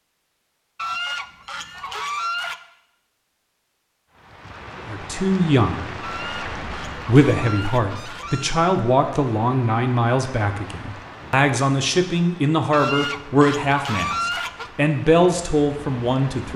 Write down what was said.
Too young. With a heavy heart, the child walked the long 9 miles back again. Flags on the shipping in the harbor were at half-mast, and bells tolled from 1 to 3